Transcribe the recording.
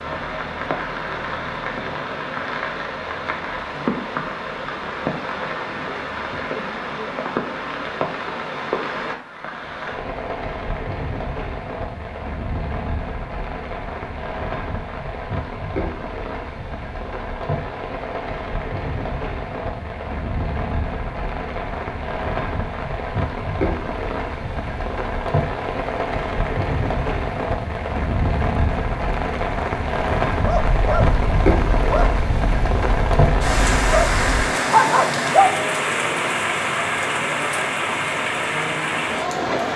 (no speech)